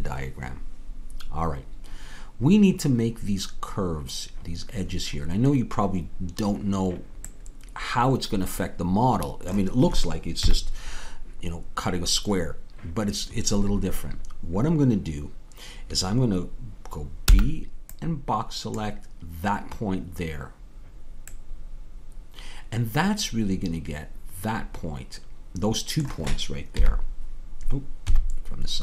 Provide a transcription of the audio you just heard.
diagram. All right. We need to make these curves, these edges here. And I know you probably don't know how it's going to affect the model. I mean, it looks like it's just, you know, cutting a square, but it's a little different. What I'm going to do is I'm going to go B and box select that point there. And that's really going to get that point, those 2 points right there. Oh, from the side.